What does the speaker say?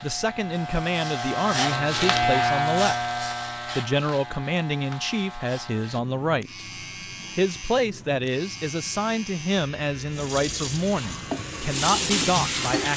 The second in command of the army has his place on the left. The general commanding in chief has his on the right. His place, that is assigned to him as in the rites of mourning, cannot be got by accident.